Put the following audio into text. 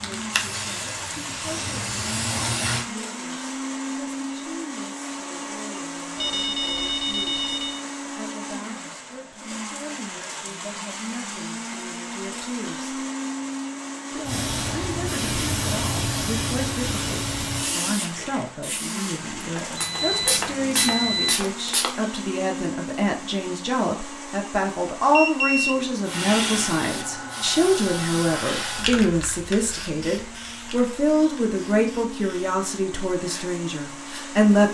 Those mysterious maladies which, up to the advent of Aunt Jane's Jollop, have baffled all the resources of medical science. Children, however, being sophisticated, were filled with a grateful curiosity toward the stranger, and left